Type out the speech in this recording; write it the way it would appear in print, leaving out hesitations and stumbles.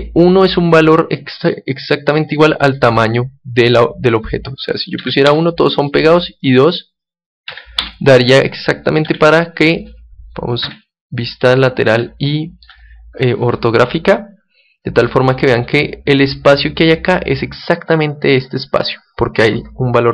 1 es un valor exactamente igual al tamaño del objeto. O sea, si yo pusiera 1, todos son pegados, y 2 daría exactamente para que, vamos, vista lateral y ortográfica, de tal forma que vean que el espacio que hay acá es exactamente este espacio, porque hay un valor